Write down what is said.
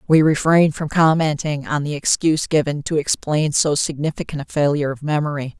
We refrain from commenting on the excuse given to explain so significant a failure of memory.